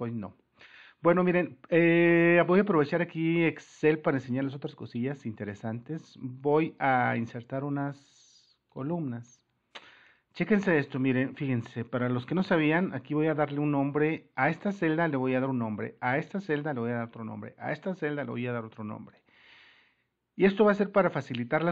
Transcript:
Hoy no. Bueno, miren, voy a aprovechar aquí Excel para enseñarles otras cosillas interesantes. Voy a insertar unas columnas. Chéquense esto, miren, fíjense, para los que no sabían, aquí voy a darle un nombre. A esta celda le voy a dar un nombre, a esta celda le voy a dar otro nombre, a esta celda le voy a dar otro nombre. Y esto va a ser para facilitar